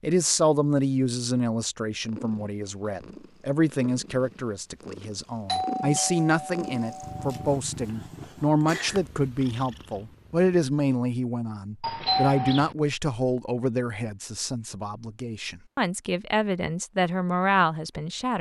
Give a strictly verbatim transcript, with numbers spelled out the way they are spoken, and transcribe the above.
It is seldom that he uses an illustration from what he has read. Everything is characteristically his own. I see nothing in it for boasting, nor much that could be helpful. But it is mainly, he went on, that I do not wish to hold over their heads a sense of obligation. Once give evidence that her morale has been shattered.